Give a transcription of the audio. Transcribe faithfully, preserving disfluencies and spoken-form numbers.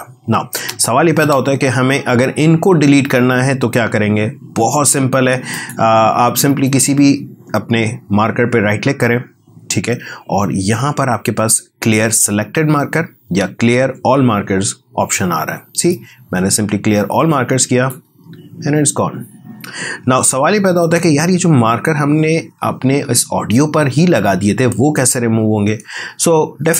ना सवाल ये पैदा होता है कि हमें अगर इनको डिलीट करना है तो क्या करेंगे। बहुत सिंपल है, आ, आप सिंपली किसी भी अपने मार्कर पे राइट क्लिक करें, ठीक है, और यहाँ पर आपके पास क्लियर सेलेक्टेड मार्कर या क्लियर ऑल मार्कर्स ऑप्शन आ रहा है। सी मैंने सिंपली क्लियर ऑल मार्कर्स किया एंड इट्स गॉन। नाउ सवाल ये पैदा होता है कि यार ये जो मार्कर हमने अपने इस ऑडियो पर ही लगा दिए थे वो कैसे रिमूव होंगे। सो so,